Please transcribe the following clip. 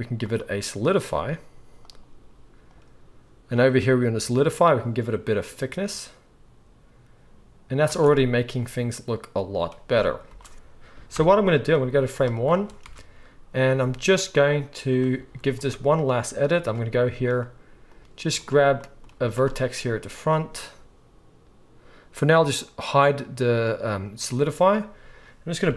we can give it a solidify. And over here we're going to solidify, we can give it a bit of thickness. And that's already making things look a lot better. So what I'm going to do, I'm going to go to frame 1. And I'm just going to give this one last edit. I'm going to go here, just grab a vertex here at the front. For now, I'll just hide the solidify. I'm just going to